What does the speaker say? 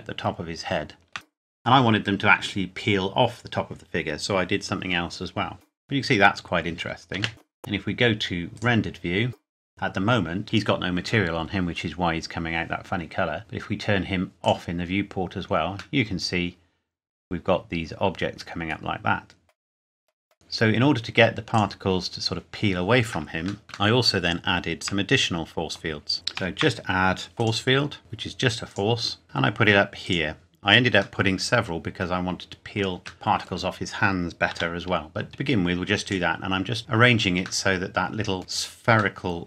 the top of his head. And I wanted them to actually peel off the top of the figure, so I did something else as well. But you can see that's quite interesting. And if we go to rendered view, at the moment he's got no material on him, which is why he's coming out that funny colour. But if we turn him off in the viewport as well, you can see we've got these objects coming up like that. So in order to get the particles to sort of peel away from him, I also then added some additional force fields. So just add force field, which is just a force, and I put it up here. I ended up putting several because I wanted to peel particles off his hands better as well. But to begin with, we'll just do that. And I'm just arranging it so that that little spherical